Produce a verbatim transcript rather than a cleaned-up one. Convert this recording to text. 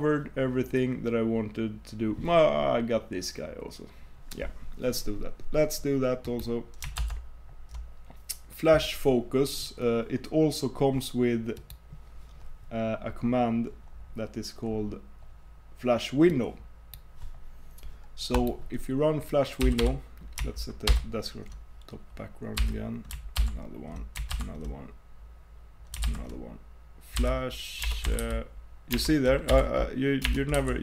covered everything that I wanted to do. Oh, I got this guy also. Yeah, let's do that. Let's do that also. Flash focus. Uh, it also comes with uh, a command that is called flash window. So if you run flash window, let's set the desktop background again. Another one, another one, another one. Flash. Uh, you see there? Uh, uh, you you never.